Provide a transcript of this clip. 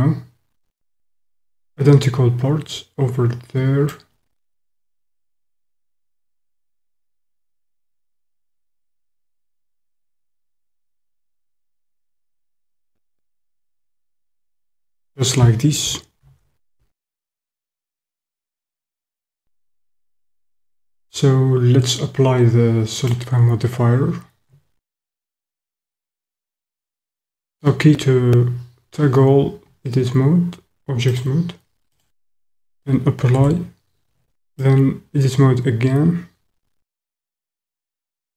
identical parts over there. Just like this. So let's apply the SolidFine modifier. So key to tag all edit mode, object mode, and apply, then edit mode again,